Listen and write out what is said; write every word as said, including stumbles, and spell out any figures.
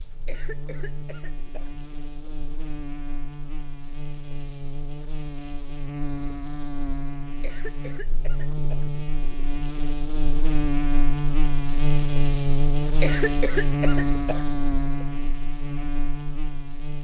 (no speech)